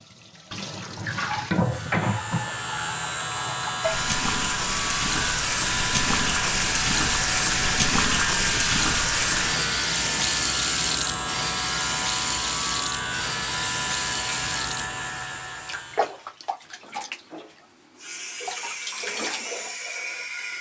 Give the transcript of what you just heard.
(no speech)